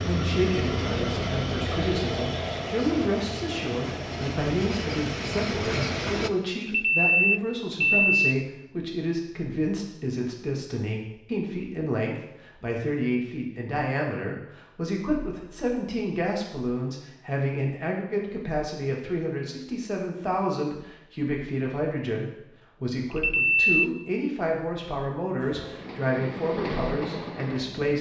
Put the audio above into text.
When shaken at times after criticism, Germany rests assured that by means of its settlers it will achieve that universal supremacy which it is convinced is its destiny. 18 feet in length by 38 feet in diameter, was equipped with 17 gas balloons having an aggregate capacity of 367,000 cubic feet of hydrogen, was equipped with two 85 horsepower motors driving 4 propellers and displaced